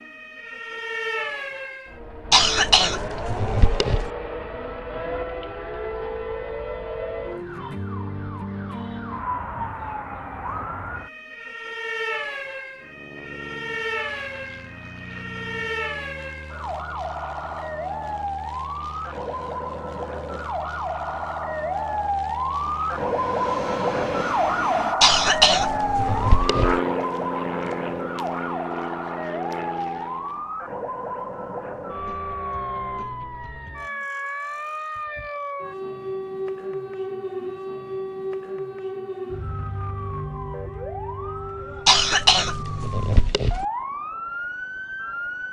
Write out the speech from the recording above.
(no speech)